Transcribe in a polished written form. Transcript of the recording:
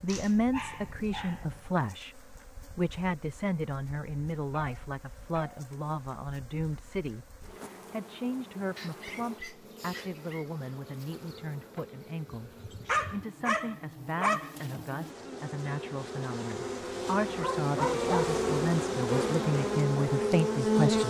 The immense accretion of flesh, which had descended on her in middle life like a flood of lava on a doomed city, had changed her from a plump, active little woman with a neatly turned foot and ankle into something as vast and august as a natural phenomenon. Archer saw that the Countess Olenska was looking at him with a faintly questioning